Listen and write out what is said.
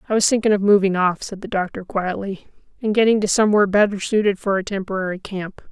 "I was thinking of moving off," said the doctor quietly, "and getting to somewhere better suited for a temporary camp.